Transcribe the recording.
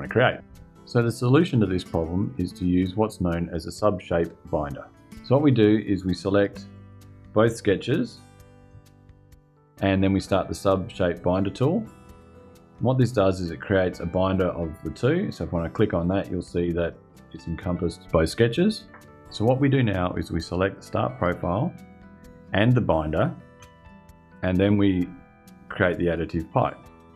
to create. So the solution to this problem is to use what's known as a subshape binder. So what we do is we select both sketches and then we start the subshape binder tool. And what this does is it creates a binder of the two. So if when I click on that, you'll see that it's encompassed both sketches. So what we do now is we select the start profile and the binder, and then we create the additive pipe.